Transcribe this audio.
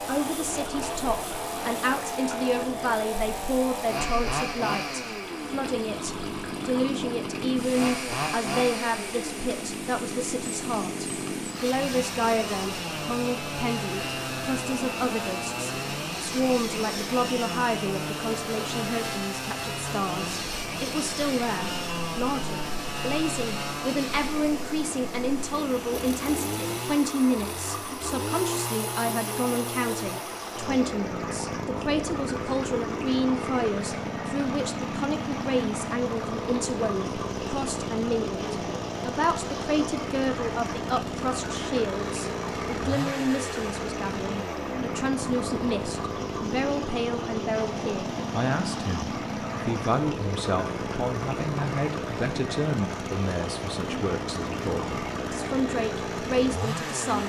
Over the city's top and out into the oval valley they poured their torrents of light, flooding it, deluging it even as they had this pit that was the city's heart. Below this diadem hung pendant clusters of other ghosts, swarmed like the globular hiving of the constellation Hercules captured stars. It was still there, larger, blazing with an ever-increasing and intolerable intensity. 20 minutes. Subconsciously, I had gone on counting. 20 minutes. The crater was a cauldron of green fires through which the conical rays angled and interwove, crossed and mingled. About the cratered girdle of the upthrust shields, a glimmering mistiness was gathering, a translucent mist, beryl pale and beryl clear. I asked him if he valued himself upon having a head better turned than theirs for such works as he thought. Scrumdrake raised them to the sun,